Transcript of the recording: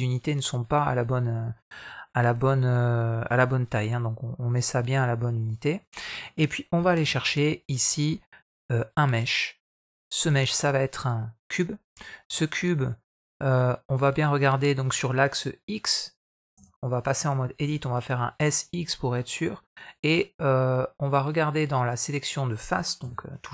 unités ne sont pas à la bonne taille, hein, donc on met ça bien à la bonne unité. Et puis on va aller chercher ici un mesh. Ce mesh, ça va être un cube. Ce cube, on va bien regarder donc sur l'axe X. On va passer en mode Edit, on va faire un SX pour être sûr. Et on va regarder dans la sélection de face, donc touche